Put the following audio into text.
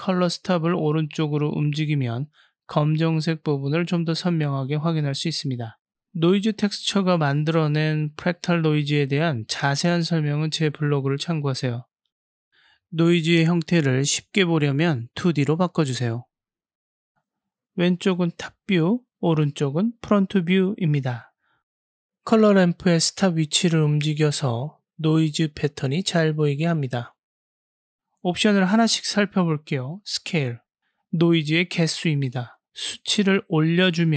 컬러 스탑을 오른쪽으로 움직이면 검정색 부분을 좀 더 선명하게 확인할 수 있습니다. 노이즈 텍스처가 만들어낸 프랙탈 노이즈에 대한 자세한 설명은 제 블로그를 참고하세요. 노이즈의 형태를 쉽게 보려면 2D로 바꿔주세요. 왼쪽은 탑뷰, 오른쪽은 프론트 뷰입니다. 컬러 램프의 스탑 위치를 움직여서 노이즈 패턴이 잘 보이게 합니다. 옵션을 하나씩 살펴볼게요. 스케일, 노이즈의 개수입니다. 수치를 올려주면